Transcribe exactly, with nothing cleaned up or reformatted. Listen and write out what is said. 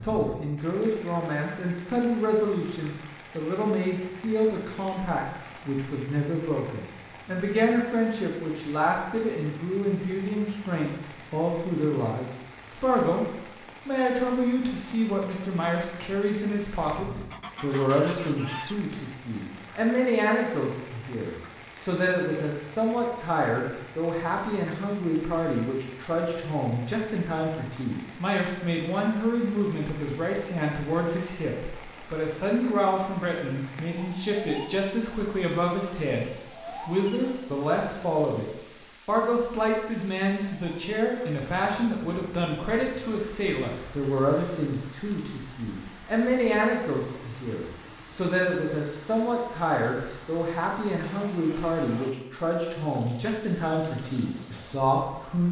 told in girlish romance and sudden resolution, the little maid sealed a compact which was never broken, and began a friendship which lasted and grew in beauty and strength all through their lives. Spargo, may I trouble you to see what Mister Myers carries in his pockets? There were other things too to see, and many anecdotes to hear, so that it was a somewhat tired, though happy and hungry party which trudged home just in time for tea. Myers made one hurried movement of his right hand towards his hip, but a sudden growl from Breton made him shift it just as quickly above his head. Whither the left followed it. Spargo spliced his man into the chair in a fashion that would have done credit to a sailor. There were other things too to see, and many anecdotes to hear, so that it was a somewhat tired, though happy and hungry party which trudged home just in time for tea. Saw